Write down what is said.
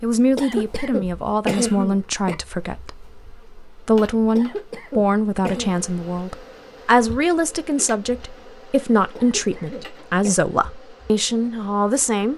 It was merely the epitome of all that Miss Moreland tried to forget. The little one, born without a chance in the world. As realistic in subject, if not in treatment, as Zola. All the same,